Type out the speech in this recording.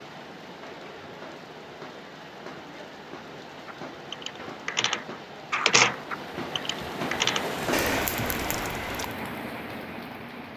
(no speech)